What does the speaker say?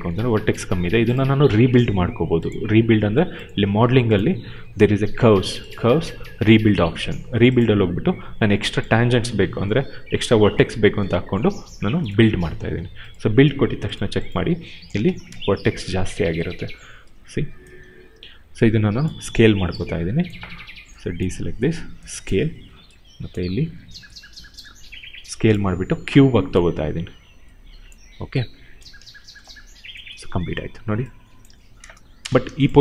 ಅಂದರೆ ವರ್ಟೆಕ್ಸ್ ಕಮ್ಮಿ ಇದೆ, ಇದನ್ನು ನಾನು ರೀಬಿಲ್ಡ್ ಮಾಡ್ಕೋಬೋದು. ರೀಬಿಲ್ಡ್ ಅಂದರೆ ಇಲ್ಲಿ ಮಾಡಲಿಂಗಲ್ಲಿ there is A curves rebuild option. ರೀಬಿಲ್ಡಲ್ಲಿ ಹೋಗ್ಬಿಟ್ಟು ನಾನು ಎಕ್ಸ್ಟ್ರಾ ಟ್ಯಾಂಜೆಂಟ್ಸ್ ಬೇಕು ಅಂದರೆ ಎಕ್ಸ್ಟ್ರಾ ವರ್ಟೆಕ್ಸ್ ಬೇಕು ಅಂತ ಹಾಕ್ಕೊಂಡು ನಾನು ಬಿಲ್ಡ್ ಮಾಡ್ತಾಯಿದ್ದೀನಿ. ಸೊ ಬಿಲ್ಡ್ ಕೊಟ್ಟಿದ ತಕ್ಷಣ ಚೆಕ್ ಮಾಡಿ ಇಲ್ಲಿ ವರ್ಟೆಕ್ಸ್ ಜಾಸ್ತಿ ಆಗಿರುತ್ತೆ. ಸೊ ಇದನ್ನು ನಾನು ಸ್ಕೇಲ್ ಮಾಡ್ಕೋತಾ ಇದ್ದೀನಿ. ಸೊ ಡಿಸೆಲೆಕ್ಟ್ ದಿಸ್ ಸ್ಕೇಲ್, ಮತ್ತು ಇಲ್ಲಿ ಸ್ಕೇಲ್ ಮಾಡಿಬಿಟ್ಟು ಕ್ಯೂಬ್ ಆಗಿ ತೊಗೋತಾ ಇದ್ದೀನಿ. ಓಕೆ, ಸೊ ಕಂಪ್ಲೀಟ್ ಆಯಿತು ನೋಡಿ. ಬಟ್ ಈ